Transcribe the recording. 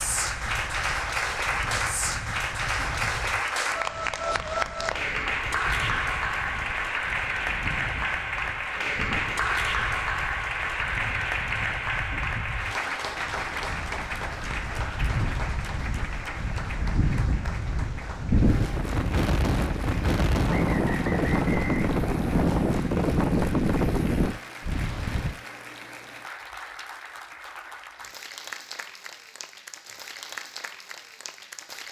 (no speech)